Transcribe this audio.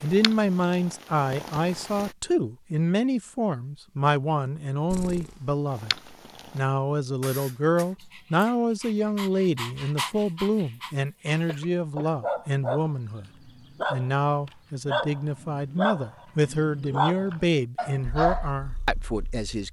And in my mind's eye I saw too, in many forms, my one and only beloved, now as a little girl, now as a young lady in the full bloom and energy of love and womanhood, and now as a dignified mother with her demure babe in her arms. Blackfoot as his